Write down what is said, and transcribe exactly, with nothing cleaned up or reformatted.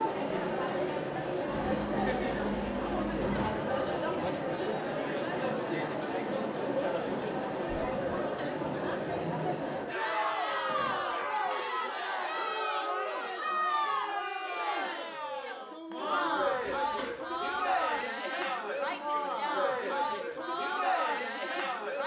(no speech)